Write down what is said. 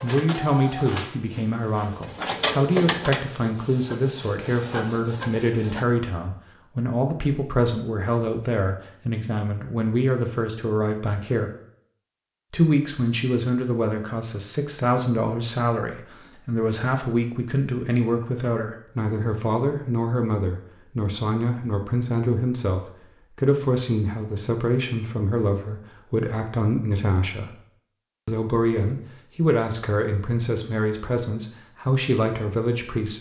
Will you tell me too? He became ironical. How do you expect to find clues of this sort here for a murder committed in Terrytown, when all the people present were held out there and examined, when we are the first to arrive back here? 2 weeks when she was under the weather cost us $6,000 salary, and there was half a week we couldn't do any work without her. Neither her father, nor her mother, nor Sonia, nor Prince Andrew himself could have foreseen how the separation from her lover would act on Natasha. As O'Brien, he would ask her in Princess Mary's presence how she liked our village priest